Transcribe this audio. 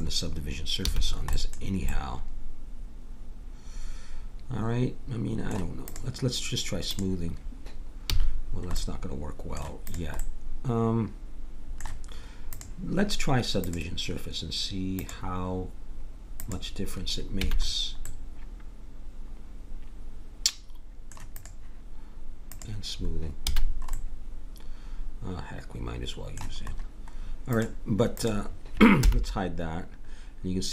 the subdivision surface on this anyhow. All right, I mean, I don't know. Let's just try smoothing. Well, that's not going to work well yet. Let's try subdivision surface and see how much difference it makes. And smoothing. Heck, we might as well use it. All right, but let's hide that. And you can see